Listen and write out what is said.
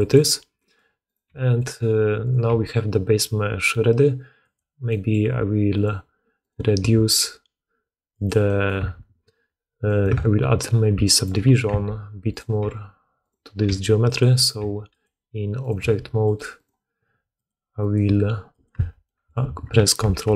it is. And now we have the base mesh ready. Maybe I will reduce the I will add maybe subdivision a bit more to this geometry. So in object mode I will press Ctrl